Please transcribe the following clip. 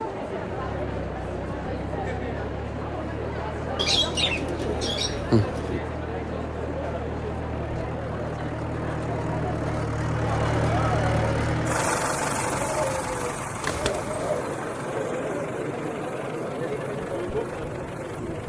(no speech)